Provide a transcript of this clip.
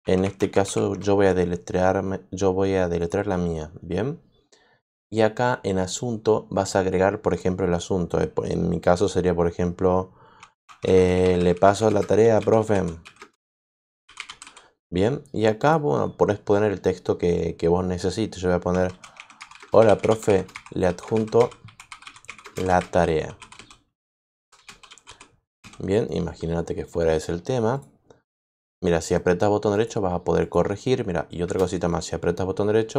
En este caso yo voy a deletrear la mía, ¿bien? Y acá en asunto vas a agregar, por ejemplo, el asunto. En mi caso sería, por ejemplo, le paso la tarea, profe. Bien, y acá bueno, podés poner el texto que vos necesites. Yo voy a poner, hola, profe, le adjunto la tarea. Bien, imagínate que fuera ese el tema. Mira, si apretas botón derecho vas a poder corregir. Mira, y otra cosita más, si apretas botón derecho